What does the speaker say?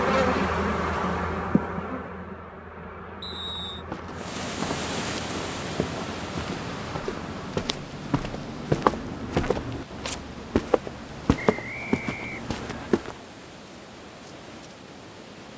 (no speech)